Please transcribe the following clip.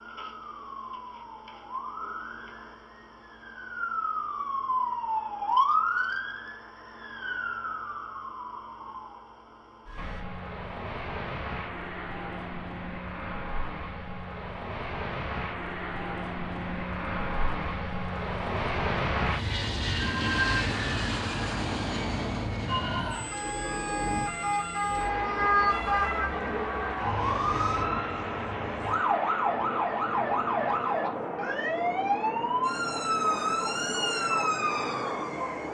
(no speech)